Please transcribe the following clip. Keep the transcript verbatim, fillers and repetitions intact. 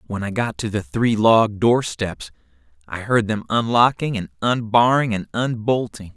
When I got to the three log doorsteps, I heard them unlocking and unbarring and unbolting.